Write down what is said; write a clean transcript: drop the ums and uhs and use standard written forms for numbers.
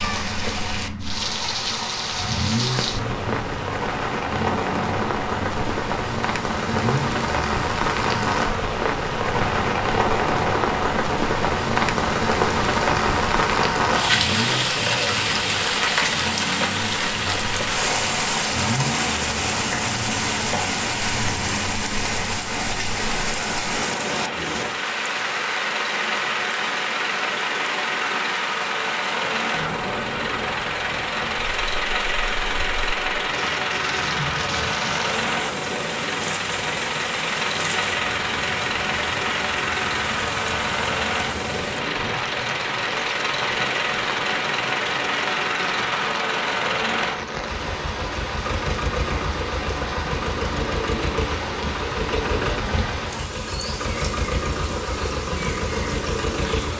(no speech)